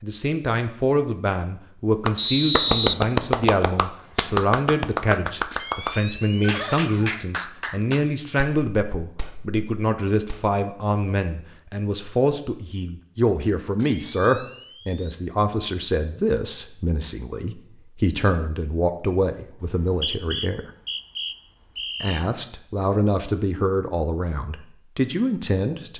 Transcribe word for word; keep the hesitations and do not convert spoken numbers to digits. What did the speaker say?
At the same time, four of the band, who were concealed on the banks of the Alamo, surrounded the carriage. The Frenchmen made some resistance and nearly strangled Beppo, but he could not resist five armed men and was forced to yield. "You'll hear from me, sir." And as the officer said this, menacingly, he turned and walked away with a military air. Asked, loud enough to be heard all around, "Did you intend to